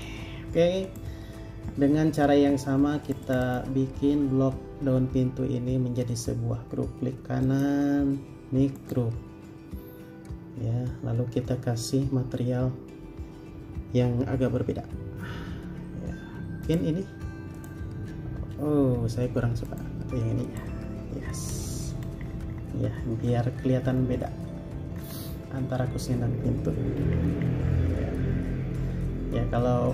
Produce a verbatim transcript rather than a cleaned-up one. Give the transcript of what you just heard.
Oke, dengan cara yang sama kita bikin blok daun pintu ini menjadi sebuah grup. Klik kanan, make group ya, lalu kita kasih material yang agak berbeda ya, mungkin ini. Oh, saya kurang suka yang ini. Yes ya, biar kelihatan beda antara kusina dan pintu ya. Ya, kalau